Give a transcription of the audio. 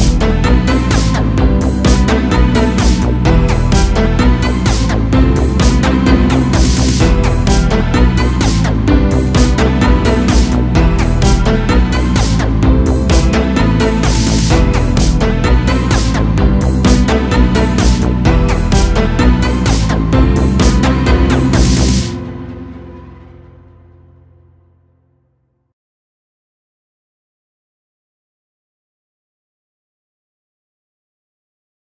(no speech)